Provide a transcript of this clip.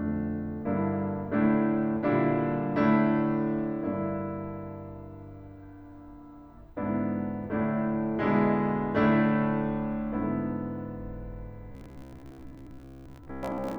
(no speech)